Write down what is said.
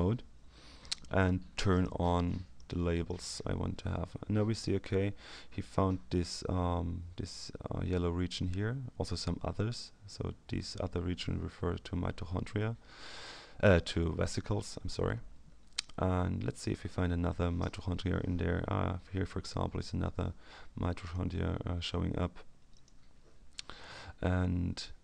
mode and turn on the labels I want to have. And now we see, okay, he found this yellow region here, also some others. So these other regions refer to mitochondria, to vesicles, I'm sorry. And let's see if we find another mitochondria in there. Here, for example, is another mitochondria showing up. And